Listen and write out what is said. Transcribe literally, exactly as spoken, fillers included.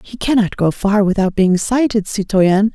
He cannot go far without being sighted, citoyenne.